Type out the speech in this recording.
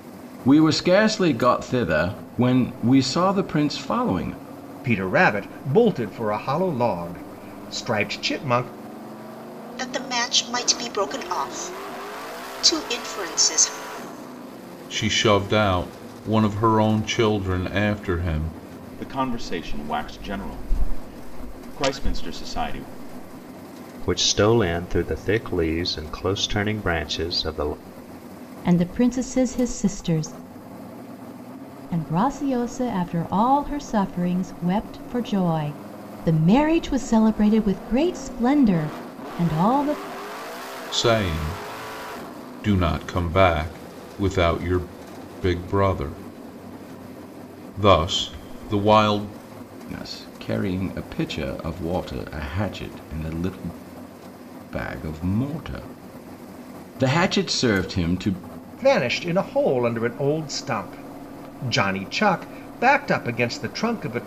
We were scarcely got thither when we saw the Prince following. Peter Rabbit bolted for a hollow log. Striped Chipmunk, that the match might be broken off. 2 inferences. She shoved out one of her own children after him. The conversation waxed general. Christminster Society, which stole in through the thick leaves and close-turning branches of the... And the princesses his sisters. And Graciosa, after all her sufferings, wept for joy. The marriage was celebrated with great splendor, and all the... saying, do not come back without your big brother. Thus, the wildness, carrying a pitcher of water, a hatchet, and a little bag of mortar. The hatchet served him to... vanished in a hole under an old stump. Johnny Chuck backed up against the trunk of a